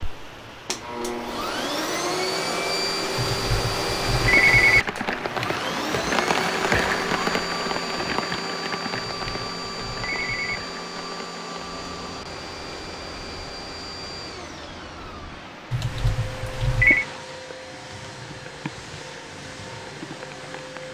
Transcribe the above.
(no speech)